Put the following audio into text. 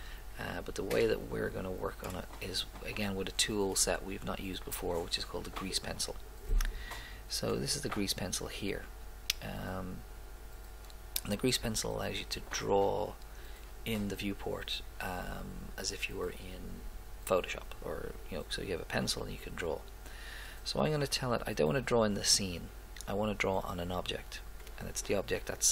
but the way that we're going to work on it is again with a tool set we've not used before, which is called the grease pencil. So this is the grease pencil here. And the grease pencil allows you to draw in the viewport as if you were in Photoshop, or so you have a pencil and you can draw. So I'm going to tell it I don't want to draw in the scene, I want to draw on an object, and it's the object that's